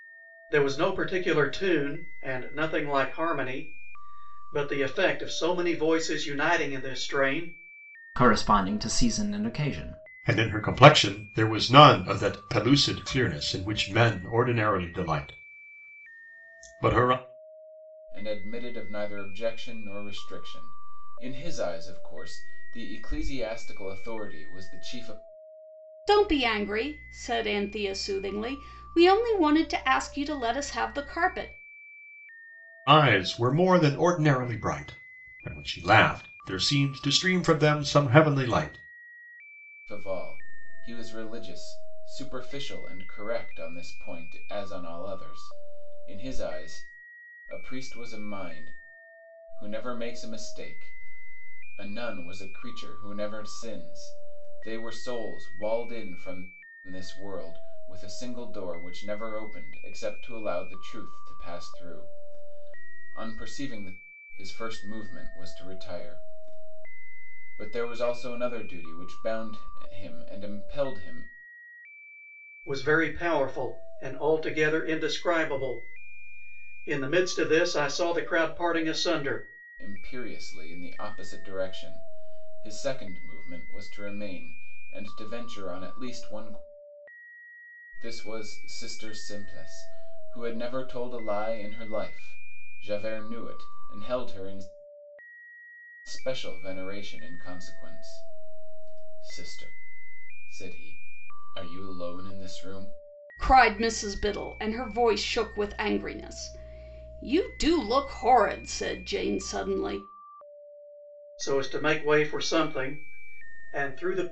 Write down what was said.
There was no particular tune, and nothing like harmony, but the effect of so many voices uniting in this strain, corresponding to season and occasion. And in her complexion there was none of that pellucid clearness in which men ordinarily delight. But her and admitted of neither objection nor restriction. In his eyes, of course, the ecclesiastical authority was the chief of... Don't be angry, said Anthea soothingly. We only wanted to ask you to let us have the carpet. Eyes were more than ordinarily bright, and when she laughed, there seemed to stream from them some heavenly light. Of all, he was religious, superficial, and correct on this point as on all others. In his eyes, a priest was a mind who never makes a mistake. A nun was a creature who never sins. They were souls walled in from this world with a single door which never opened except to allow the truth to pass through. On perceiving his first movement was to retire. But there was also another duty which bound him and impelled him, was very powerful and altogether indescribable. In the midst of this I saw the crowd parting asunder imperiously in the opposite direction. His second movement was to remain and to venture on at least one. This was Sister Simplice, who had never told a lie in her life. Javert knew it, and held her in special veneration in consequence. Sister, said he, are you alone in this room? Cried Mrs. Biddle, and her voice shook with angriness. You do look horrid, said Jane suddenly, so as to make way for something, and through the